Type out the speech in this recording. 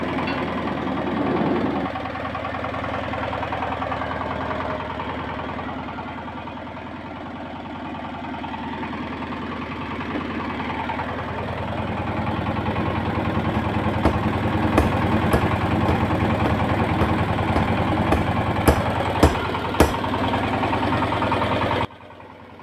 (no speech)